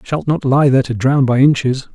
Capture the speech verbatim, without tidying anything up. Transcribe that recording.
shalt not lie there to drown by inches.